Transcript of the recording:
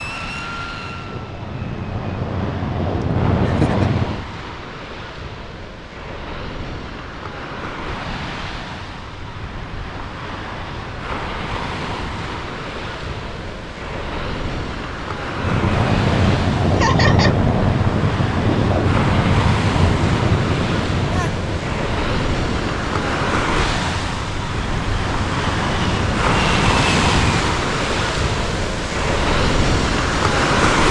(no speech)